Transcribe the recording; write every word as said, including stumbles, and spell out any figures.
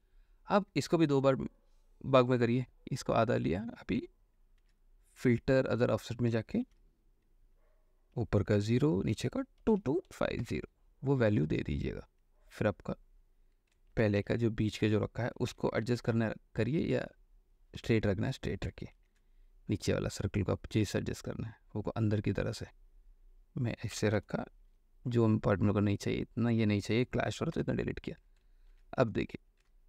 अब इसको भी दो बार भाग में करिए, इसको आधा लिया, अभी फिल्टर अदर ऑफसेट में जाके ऊपर का ज़ीरो नीचे का टू टू फाइव ज़ीरो वो वैल्यू दे दीजिएगा। फिर आपका पहले का जो बीच के जो रखा है उसको एडजस्ट करना करिए, या स्ट्रेट रखना है स्ट्रेट रखिए। नीचे वाला सर्कल को आप जैसे एडजस्ट करना है वो को अंदर की तरह से मैं ऐसे रखा, जो पार्ट मेरे को नहीं चाहिए इतना, ये नहीं चाहिए क्लैश हो रहा तो इतना डिलीट किया। अब देखिए